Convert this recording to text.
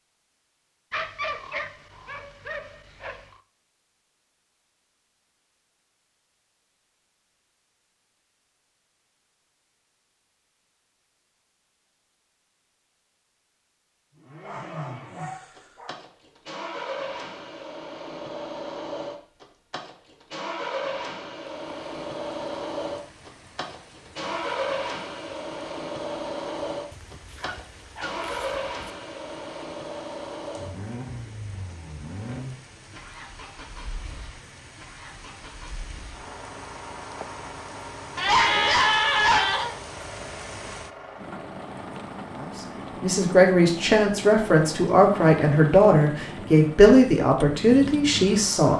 Mrs. Gregory's chance reference to Arkwright and her daughter gave Billy the opportunity she sought.